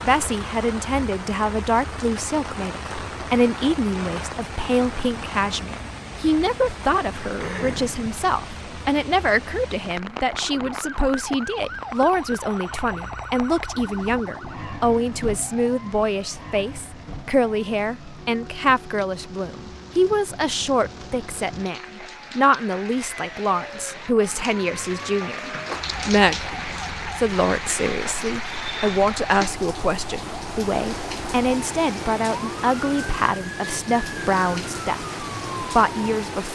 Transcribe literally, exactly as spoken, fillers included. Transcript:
Bessie had intended to have a dark blue silk made of it, and an evening waist of pale pink cashmere. He never thought of her rich as himself, and it never occurred to him that she would suppose he did. Lawrence was only twenty, and looked even younger, owing to his smooth, boyish face, curly hair, and half-girlish bloom. He was a short, thick-set man, not in the least like Lawrence, who was ten years his junior. "Meg," said Lawrence seriously, "I want to ask you a question." Away, and instead brought out an ugly pattern of snuff-brown stuff, bought years before.